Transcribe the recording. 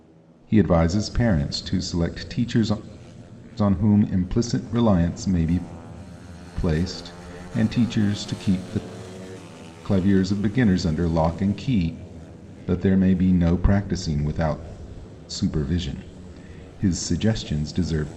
He advises parents to select teachers on whom implicit reliance may be placed, and teachers to keep the claviers of beginners under lock and key, that there may be no practicing without supervision. His suggestions deserve